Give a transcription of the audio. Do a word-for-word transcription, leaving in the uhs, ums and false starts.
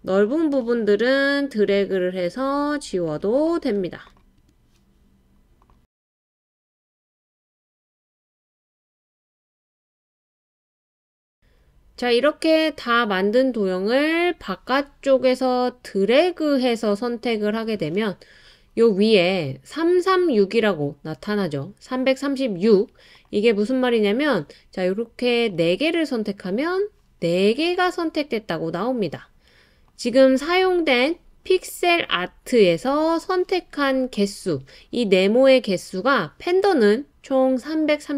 넓은 부분들은 드래그를 해서 지워도 됩니다. 자, 이렇게 다 만든 도형을 바깥쪽에서 드래그해서 선택을 하게 되면 요 위에 삼백삼십육이라고 나타나죠. 삼백삼십육. 이게 무슨 말이냐면 자, 이렇게 네 개를 선택하면 네 개가 선택됐다고 나옵니다. 지금 사용된 픽셀 아트에서 선택한 개수, 이 네모의 개수가 팬더는 총 삼백삼십육